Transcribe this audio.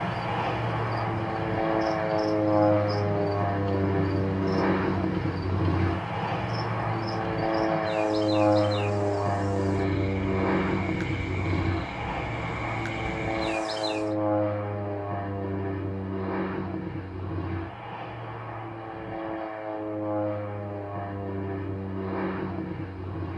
(no speech)